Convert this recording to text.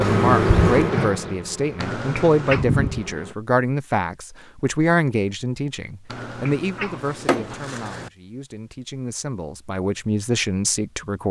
remarked great diversity of statement employed by different teachers regarding the facts which we are engaged in teaching, and the equal diversity of terminology used in teaching the symbols by which musicians seek to record